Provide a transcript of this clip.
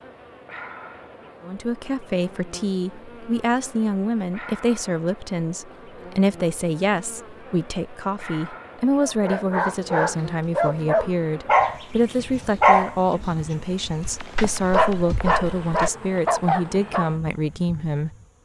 Going to a cafe for tea, we ask the young women if they serve Liptons, and if they say yes, we'd take coffee. Emma was ready for her visitor some time before he appeared, but if this reflected all upon his impatience, his sorrowful look and total want of spirits when he did come might redeem him.